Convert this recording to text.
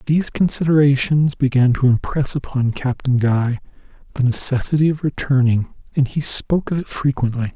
These considerations began to impress upon Captain Guy the necessity of returning, and he spoke of it frequently.